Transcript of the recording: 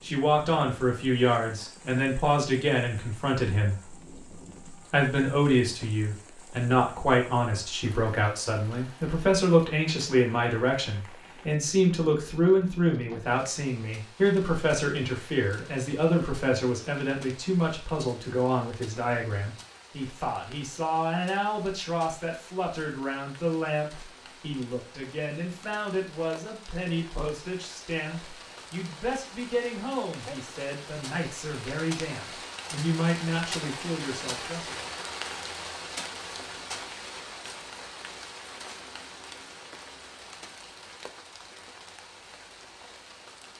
She walked on for a few yards, and then paused again and confronted him. "I've been odious to you, and not quite honest," she broke out suddenly. The professor looked anxiously in my direction, and seemed to look through and through me without seeing me. Here the professor interfered, as the other professor was evidently too much puzzled to go on with his diagram. "He thought he saw an albatross that fluttered round the lamp. He looked again and found it was a penny postage stamp. You'd best be getting home," he said. "The nights are very damp, and you might naturally feel yourself justified."